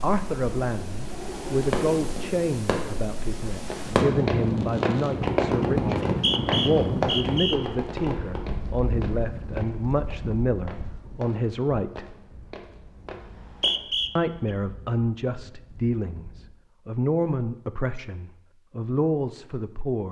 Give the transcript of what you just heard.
Arthur of Land, with a gold chain about his neck, given him by the knight Sir Richard, walked with Middle the tinker on his left and Much the miller on his right. Nightmare of unjust dealings, of Norman oppression, of laws for the poor,